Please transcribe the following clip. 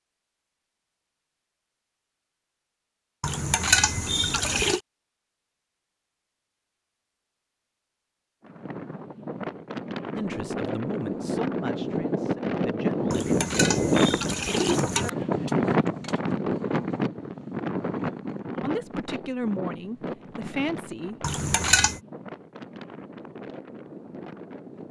Interest of the moment so much transcends the general interest. On this particular morning, the fancy